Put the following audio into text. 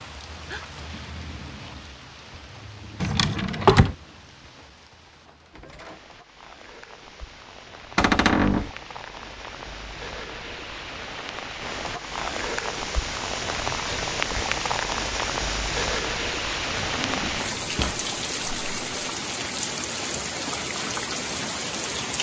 (no speech)